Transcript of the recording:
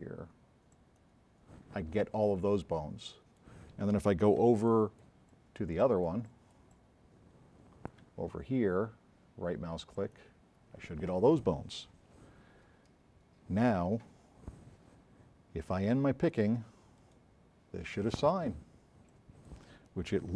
here, I get all of those bones. And then if I go over to the other one, over here, right mouse click, I should get all those bones. Now, if I end my picking, this should assign, which it